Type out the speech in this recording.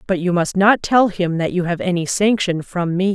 But you must not tell him that you have any sanction from me.